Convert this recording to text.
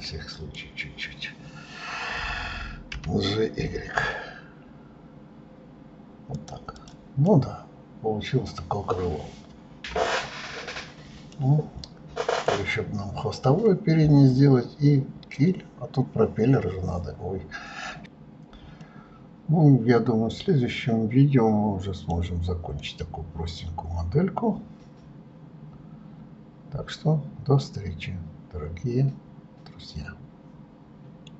всех случаев чуть-чуть. GY. Вот так. Ну да, получилось такое крыло. Ну, еще бы нам хвостовое оперение сделать и киль, а тут пропеллер же надо. Ой. Ну, я думаю, в следующем видео мы уже сможем закончить такую простенькую модельку. Так что до встречи, дорогие друзья.